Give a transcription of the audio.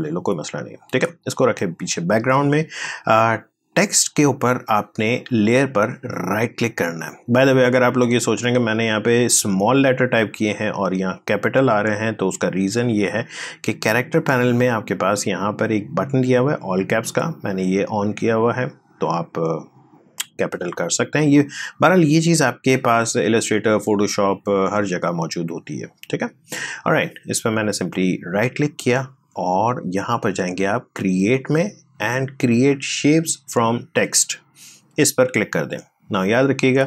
ले लो, कोई मसला नहीं है, ठीक है। इसको रखें पीछे बैकग्राउंड में। टेक्स्ट के ऊपर आपने लेयर पर राइट क्लिक करना है। बाय द वे, अगर आप लोग ये सोच रहे हैं कि मैंने यहाँ पे स्मॉल लेटर टाइप किए हैं और यहाँ कैपिटल आ रहे हैं, तो उसका रीज़न ये है कि कैरेक्टर पैनल में आपके पास यहाँ पर एक बटन दिया हुआ है ऑल कैप्स का, मैंने ये ऑन किया हुआ है, तो आप कैपिटल कर सकते हैं। ये बहरहाल ये चीज़ आपके पास इलस्ट्रेटर, फोटोशॉप हर जगह मौजूद होती है, ठीक है। ऑलराइट, इस पर मैंने सिंपली राइट क्लिक किया और यहाँ पर जाएंगे आप क्रिएट में and create shapes from text, इस पर क्लिक कर दें। ना याद रखिएगा